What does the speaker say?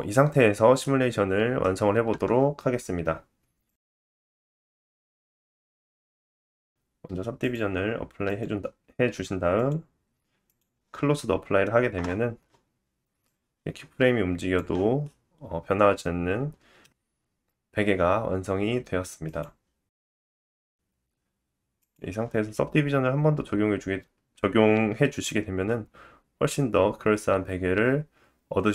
이 상태에서 시뮬레이션을 완성을 해보도록 하겠습니다. 먼저 सब디비전을 어플라이 해주신 다음 클로스드 어플라이를 하게 되면은 키프레임이 움직여도 변화하지 않는 베개가 완성이 되었습니다. 이 상태에서 सब디비전을 한 번 더 적용해 주시게 되면은 훨씬 더 그럴싸한 베개를